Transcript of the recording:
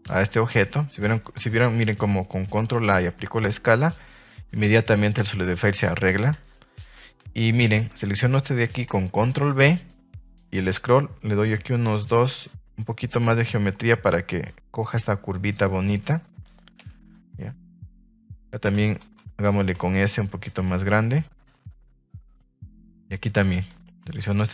a este objeto. Si vieron, miren como con control A y aplico la escala, inmediatamente el Solidify se arregla. Y miren, selecciono este de aquí con control B y el scroll, le doy aquí un poquito más de geometría para que coja esta curvita bonita. Ya también hagámosle con S un poquito más grande. Y aquí también selecciono este